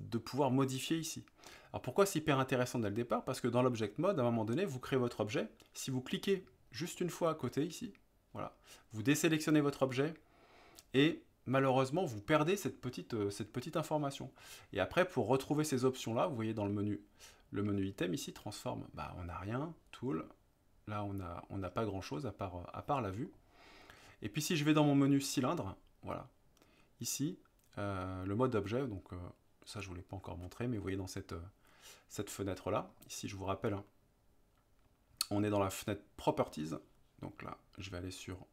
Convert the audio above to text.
de pouvoir modifier ici. Alors pourquoi c'est hyper intéressant dès le départ? Parce que dans l'Object Mode, à un moment donné, vous créez votre objet. Si vous cliquez juste une fois à côté ici, voilà, vous désélectionnez votre objet et malheureusement, vous perdez cette petite information. Et après, pour retrouver ces options-là, vous voyez dans le menu item ici, transform, bah, on n'a rien, tool, là on n'a pas grand-chose à part la vue. Et puis si je vais dans mon menu cylindre, voilà, ici, le mode objet, donc ça je ne vous l'ai pas encore montré, mais vous voyez dans cette fenêtre-là, ici je vous rappelle, on est dans la fenêtre Properties, donc là je vais aller sur